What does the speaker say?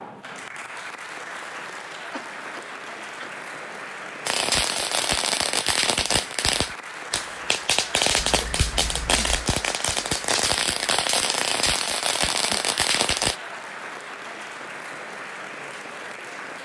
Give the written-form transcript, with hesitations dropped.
(no speech)